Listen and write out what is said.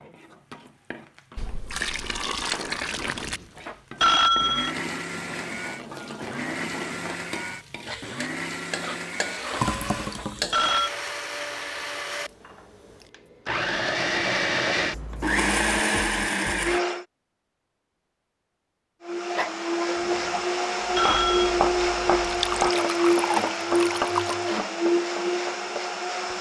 (no speech)